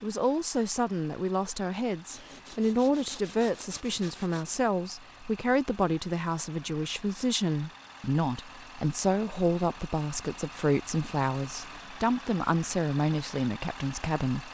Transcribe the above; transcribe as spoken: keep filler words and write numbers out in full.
It was all so sudden that we lost our heads, and in order to divert suspicions from ourselves, we carried the body to the house of a Jewish physician. Not, and so hauled up the baskets of fruits and flowers, dumped them unceremoniously in the captain's cabin,